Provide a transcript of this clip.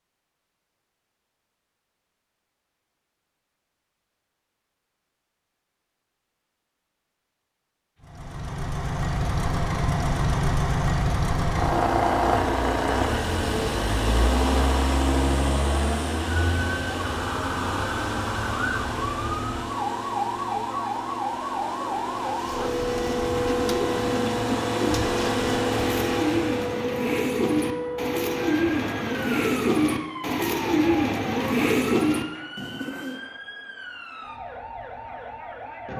(no speech)